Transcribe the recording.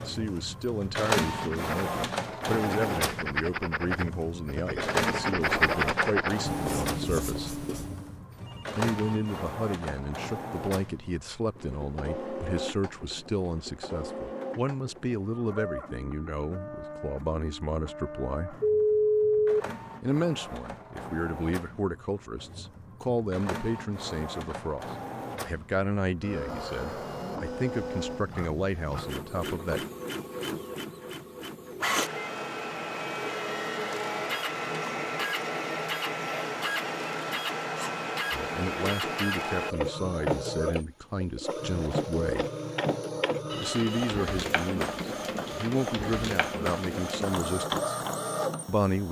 The sea was still entirely frozen over, but it was evident from the open breathing holes in the ice that the seals had been quite recently on the surface. Then he went into the hut again and shook the blanket he had slept in all night, but his search was still unsuccessful. "One must be a little of everything, you know," was Clawbonny's modest reply. "An immense one, if we are to believe horticulturists. Call them the patron saints of the frost." "I have got an idea," he said. "I think of constructing a lighthouse on the top of that..." And at last drew the captain aside and said in the kindest, gentlest way, "You see, these are his communities. He won't be driven out without making some resistance. Bonny